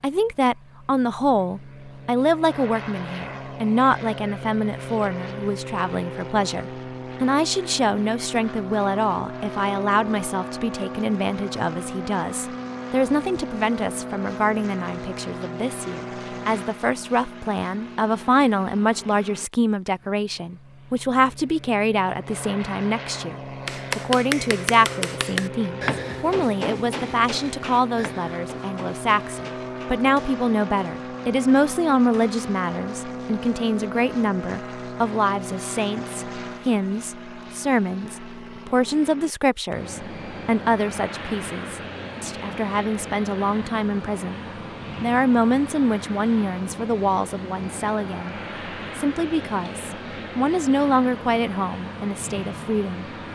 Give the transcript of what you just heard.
I think that, on the whole, I live like a workman here, and not like an effeminate foreigner who is traveling for pleasure. And I should show no strength of will at all if I allowed myself to be taken advantage of as he does. There is nothing to prevent us from regarding the 9 pictures of this year as the first rough plan of a final and much larger scheme of decoration, which will have to be carried out at the same time next year, according to exactly the same themes. Formerly, it was the fashion to call those letters Anglo-Saxon, but now people know better. It is mostly on religious matters and contains a great number of lives of saints, hymns, sermons, portions of the scriptures, and other such pieces. After having spent a long time in prison, there are moments in which one yearns for the walls of one's cell again, simply because one is no longer quite at home in a state of freedom.